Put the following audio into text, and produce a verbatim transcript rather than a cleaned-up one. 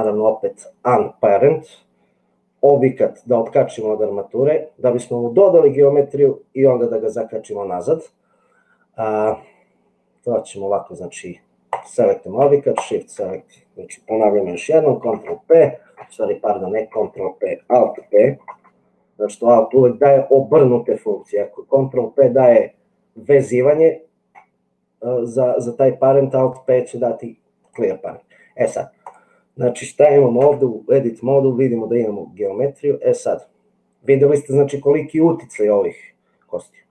naravno opet unparent, objekat da otkačimo od armature, da bismo mu dodali geometriju i onda da ga zakačimo nazad. A, to ćemo ovako, znači, selektujemo objekat, shift select, znači ponavljamo još jednom, kontrol P, sorry, pardon, ne kontrol P, alt P, znači to alt uvek daje obrnute funkcije, ako kontrol P daje vezivanje za, za taj parent, alt P će dati clear parent. E sad, znači šta imamo ovde u edit modu, vidimo da imamo geometriju, e sad, videli ste znači koliki uticaj ovih kostiju.